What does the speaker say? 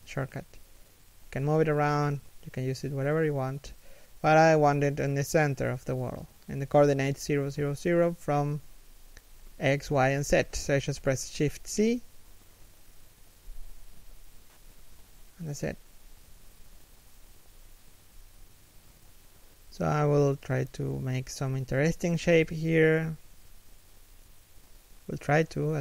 shortcut. You can move it around, you can use it whatever you want, but I want it in the center of the world, in the coordinates 0, 0, 0 from X, Y, and Z. So I just press Shift C, and that's it. So I will try to make some interesting shape here. We'll try to